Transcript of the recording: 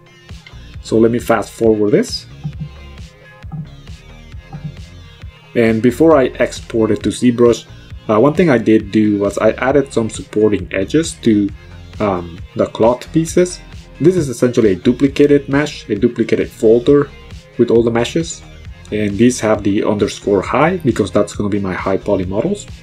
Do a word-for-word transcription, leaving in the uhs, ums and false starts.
So let me fast forward this. And before I export it to ZBrush, uh, one thing I did do was I added some supporting edges to um, the cloth pieces. This is essentially a duplicated mesh, a duplicated folder with all the meshes. And these have the underscore high because that's going to be my high poly models.